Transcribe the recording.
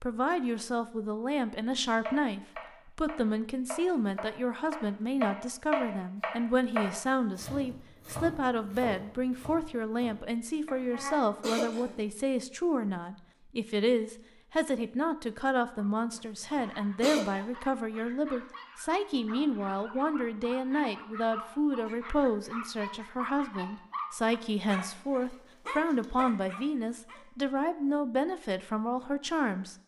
Provide yourself with a lamp and a sharp knife. Put them in concealment that your husband may not discover them. And when he is sound asleep, slip out of bed, bring forth your lamp, and see for yourself whether what they say is true or not. If it is, hesitate not to cut off the monster's head and thereby recover your liberty." Psyche, meanwhile, wandered day and night without food or repose in search of her husband. Psyche, henceforth, frowned upon by Venus, derived no benefit from all her charms.